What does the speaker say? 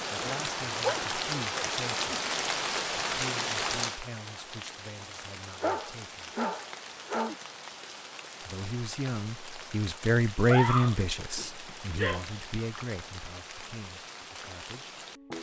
At last they had the food to take it, 2 or 3 pounds which the bandits had not yet taken. Though he was young, he was very brave and ambitious, and he wanted to be a great and powerful king of Carthage.